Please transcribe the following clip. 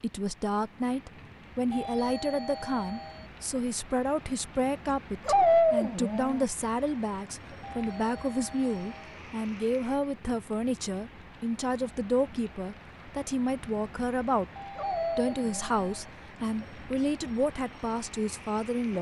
It was dark night when he alighted at the khan, so he spread out his prayer carpet and took down the saddlebags from the back of his mule and gave her with her furniture in charge of the doorkeeper that he might walk her about, turned to his house and related what had passed to his father-in-law.